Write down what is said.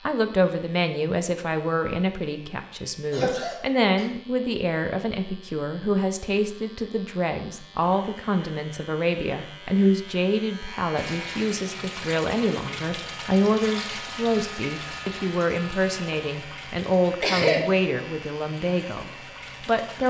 I looked over the menu as if I were in a pretty captious mood, and then, with the air of an epicure who has tasted to the dregs all the condiments of Arabia, and whose jaded palate refuses to thrill any longer, I ordered roast beef, if you were impersonating an old colored waiter with the lumbago. But there